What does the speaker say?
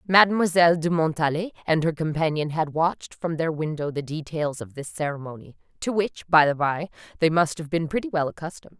Mademoiselle de Montalais and her companion had watched from their window the details of this ceremony, to which, by the by, they must have been pretty well accustomed.